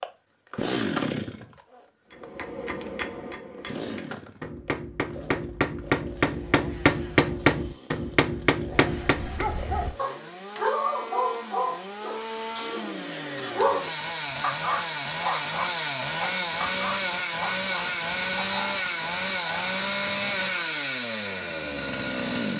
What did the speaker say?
(no speech)